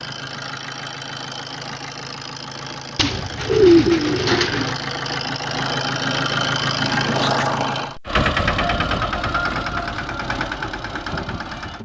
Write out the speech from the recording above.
(no speech)